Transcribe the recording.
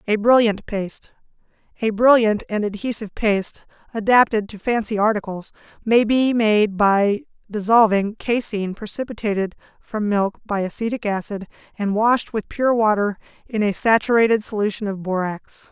A brilliant paste. A brilliant and adhesive paste adapted to fancy articles may be made by dissolving casein precipitated from milk by acetic acid and washed with pure water in a saturated solution of borax.